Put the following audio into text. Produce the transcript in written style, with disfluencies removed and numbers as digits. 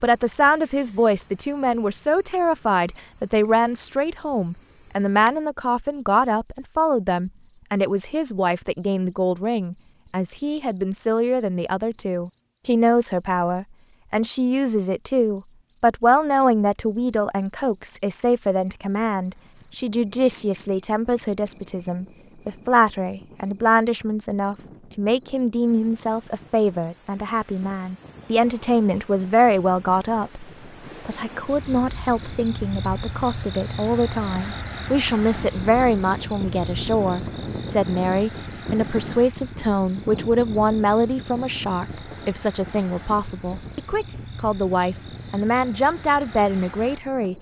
But at the sound of his voice the 2 men were so terrified that they ran straight home, and the man in the coffin got up and followed them, and it was his wife that gained the gold ring, as he had been sillier than the other 2. She knows her power, and she uses it too, but well knowing that to wheedle and coax is safer than to command, she judiciously tempers her despotism with flattery and blandishments enough to make him deem himself a favoured and a happy man. The entertainment was very well got up, but I could not help thinking about the cost of it all the time. "We shall miss it very much when we get ashore," said Mary, in a persuasive tone which would have won melody from a shark, if such a thing were possible. "Be quick!" called the wife, and the man jumped out of bed in a great hurry,